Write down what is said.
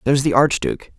There's the Archduke.